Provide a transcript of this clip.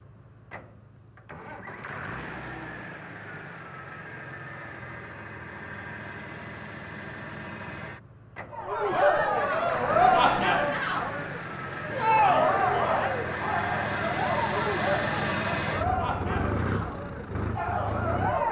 (no speech)